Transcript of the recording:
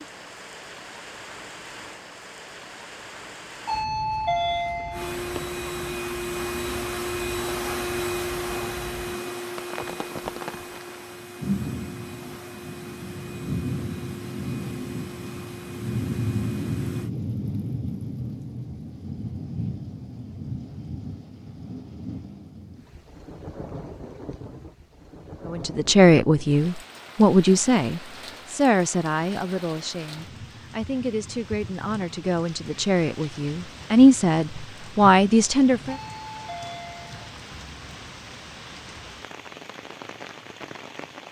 To the chariot with you, what would you say? Sir, said I, a little ashamed, I think it is too great an honor to go into the chariot with you. And he said, why, these tender friends.